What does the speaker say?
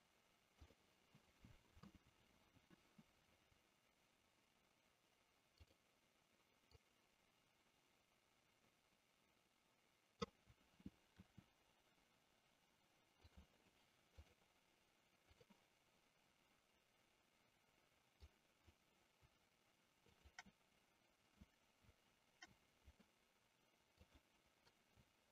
(no speech)